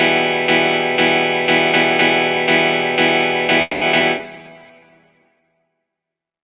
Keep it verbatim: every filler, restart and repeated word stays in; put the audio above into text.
(no speech)